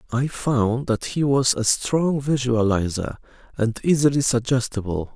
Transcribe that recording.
I found that he was a strong visualizer and easily suggestible.